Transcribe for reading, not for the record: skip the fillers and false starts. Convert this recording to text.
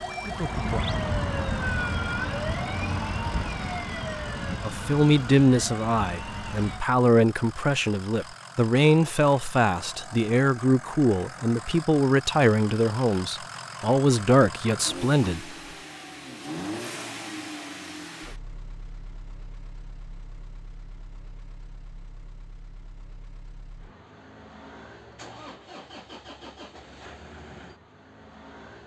A filmy dimness of eye and pallor and compression of lip. The rain fell fast, the air grew cool, and the people were retiring to their homes. All was dark yet splendid.